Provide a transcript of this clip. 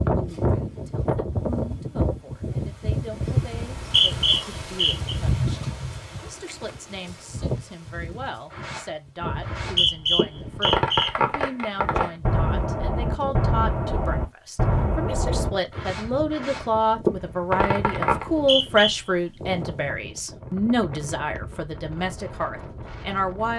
in the room, tell them who to vote for, and if they don't obey, they need to be punished. Mr. Split's name suits him very well, said Dot, who was enjoying the fruit. The Queen now joined Dot, and they called Tot to breakfast, for Mr. Split had loaded the cloth with a variety of cool, fresh fruit and berries. No desire for the domestic hearth, and our wild